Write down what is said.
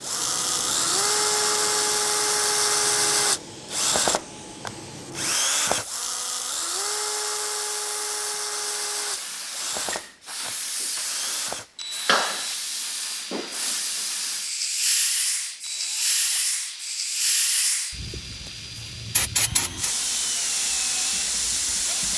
(no speech)